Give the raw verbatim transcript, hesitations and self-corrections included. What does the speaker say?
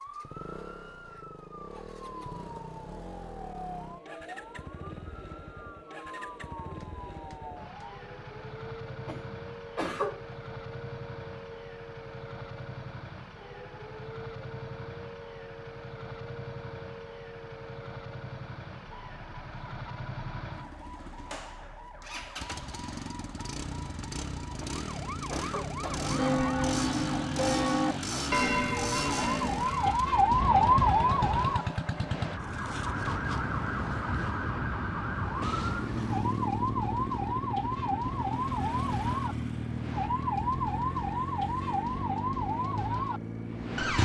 (no speech)